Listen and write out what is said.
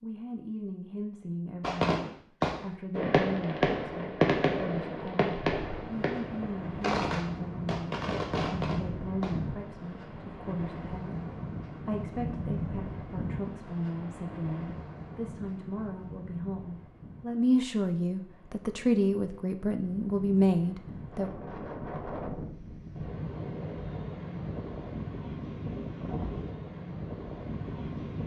We had evening hymn singing every night after the evening quarters of heaven. I expect they've packed our trunks by now, said Brianna. This time tomorrow we'll be home. Let me assure you that the treaty with Great Britain will be made, that